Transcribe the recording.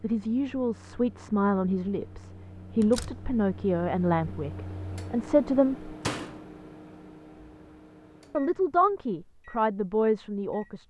With his usual sweet smile on his lips, he looked at Pinocchio and Lampwick, and said to them, "A little donkey!" cried the boys from the orchestra.